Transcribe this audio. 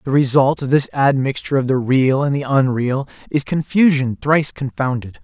The result of this admixture of the real and the unreal is confusion thrice confounded.